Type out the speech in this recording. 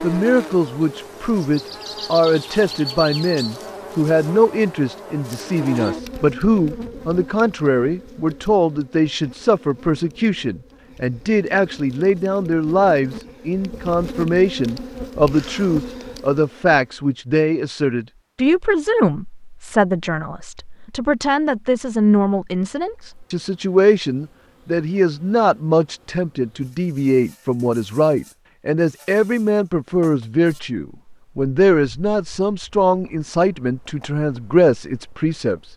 The miracles which prove it are attested by men who had no interest in deceiving us, but who, on the contrary, were told that they should suffer persecution, and did actually lay down their lives in confirmation of the truth of the facts which they asserted. "Do you presume," said the journalist, "to pretend that this is a normal incident?" "A situation that he is not much tempted to deviate from what is right, and as every man prefers virtue, when there is not some strong incitement to transgress its precepts.